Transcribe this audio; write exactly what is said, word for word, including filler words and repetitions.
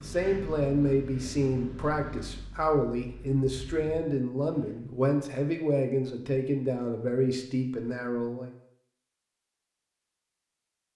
The same plan may be seen practiced hourly in the Strand in London, whence heavy wagons are taken down a very steep and narrow lane.